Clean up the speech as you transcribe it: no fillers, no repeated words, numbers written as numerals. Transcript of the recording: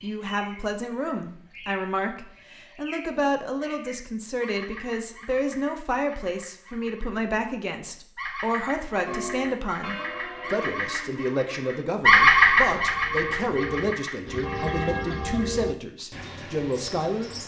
"You have a pleasant room," I remark, and look about a little disconcerted because there is no fireplace for me to put my back against, or hearthrug to stand upon. Federalists in the election of the governor, but they carried the legislature and elected 2 senators, General Schuyler